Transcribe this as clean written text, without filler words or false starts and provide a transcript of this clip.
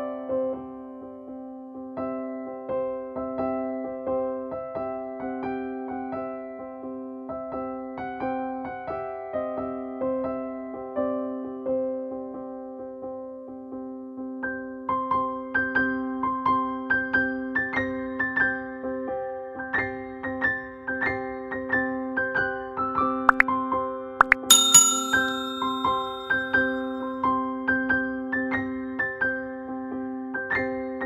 (no speech)